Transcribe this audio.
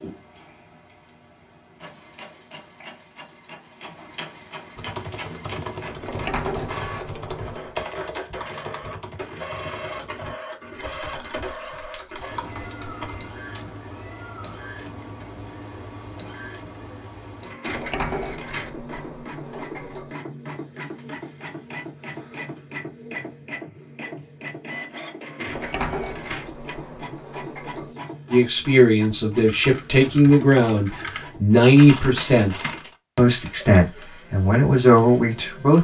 The experience of their ship taking the ground 90% most extent. And when it was over, we both